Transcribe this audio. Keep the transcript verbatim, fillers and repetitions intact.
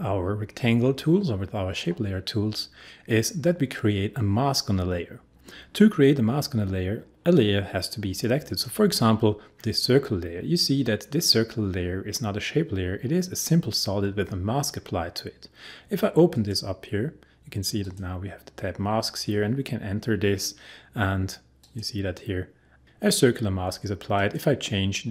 our rectangle tools or with our shape layer tools is that we create a mask on a layer. To create a mask on a layer, a layer has to be selected. So for example, this circle layer, you see that this circle layer is not a shape layer, it is a simple solid with a mask applied to it. If I open this up here, you can see that now we have the tab masks here, and we can enter this, and you see that here a circular mask is applied. If I change